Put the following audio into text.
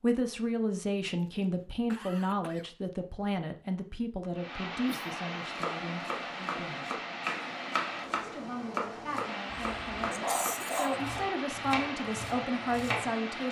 With this realization came the painful knowledge that the planet and the people that had produced this understanding were dead. So instead of responding to this open-hearted salutation,